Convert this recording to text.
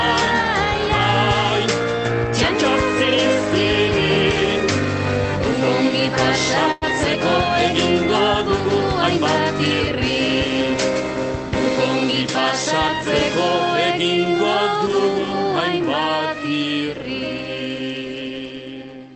(no speech)